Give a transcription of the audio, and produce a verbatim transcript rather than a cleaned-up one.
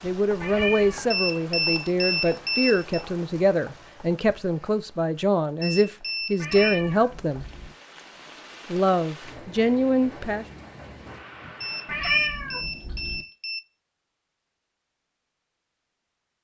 They would have run away severally had they dared, but fear kept them together, and kept them close by John, as if his daring helped them. Love, genuine passion.